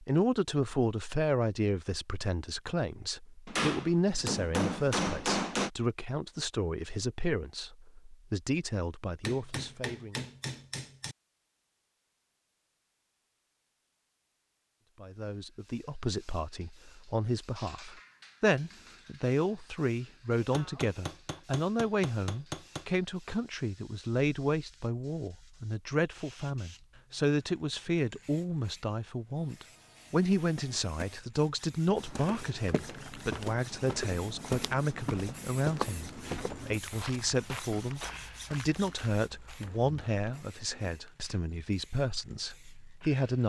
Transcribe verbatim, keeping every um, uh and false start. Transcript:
In order to afford a fair idea of this pretender's claims, it will be necessary in the first place to recount the story of his appearance, as detailed by the authors favouring by those of the opposite party on his behalf. Then they all three rode on together, and on their way home came to a country that was laid waste by war and a dreadful famine, so that it was feared all must die for want. When he went inside, the dogs did not bark at him, but wagged their tails quite amicably around him, ate what he set before them, and did not hurt one hair of his head. Testimony of these persons. He had a